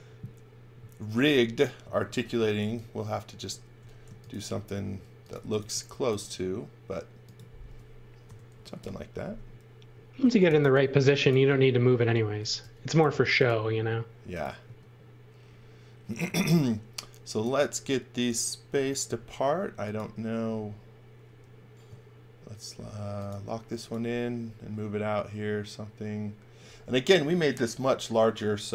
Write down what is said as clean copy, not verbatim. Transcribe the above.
Rigged articulating, we'll have to just do something that looks close to, but something like that. Once you get in the right position, you don't need to move it anyways. It's more for show, you know? Yeah. So let's get these spaced apart. I don't know. Let's lock this one in and move it out here, something. And again, we made this much larger, so